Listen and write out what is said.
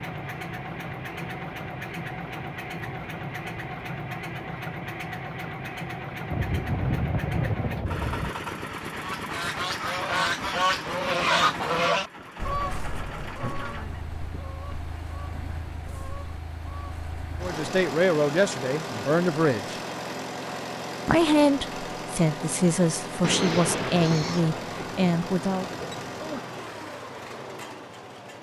The State Railroad yesterday and burned the bridge. My hand, said the scissors, for she was angry and without